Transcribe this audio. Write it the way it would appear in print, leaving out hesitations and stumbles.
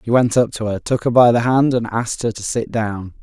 He went up to her, took her by the hand and asked her to sit down.